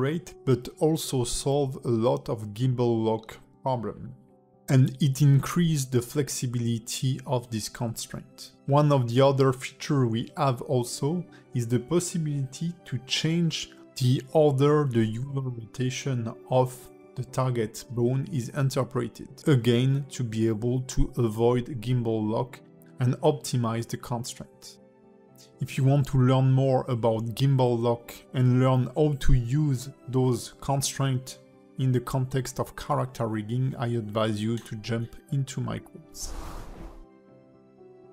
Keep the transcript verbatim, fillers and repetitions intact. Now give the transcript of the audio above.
great, but also solve a lot of gimbal lock problem. And it increased the flexibility of this constraint. One of the other features we have also is the possibility to change the order the usual rotation of the target bone is interpreted, again to be able to avoid gimbal lock and optimize the constraint. If you want to learn more about gimbal lock and learn how to use those constraints in the context of character rigging, I advise you to jump into my course.